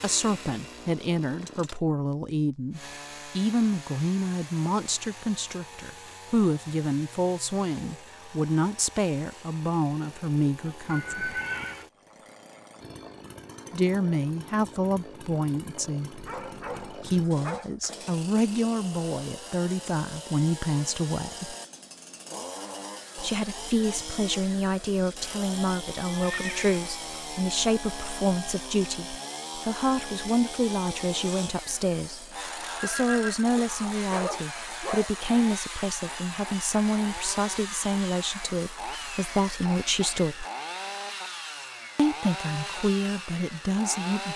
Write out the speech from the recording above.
A serpent had entered her poor little Eden. Even the green-eyed monster constrictor, who, if given full swing, would not spare a bone of her meager comfort. Dear me, how full of buoyancy. He was a regular boy at 35 when he passed away. She had a fierce pleasure in the idea of telling Margaret unwelcome truths in the shape of performance of duty. Her heart was wonderfully lighter as she went upstairs. The sorrow was no less in reality, but it became less oppressive from having someone in precisely the same relation to it as that in which she stood. I think I'm queer, but it does look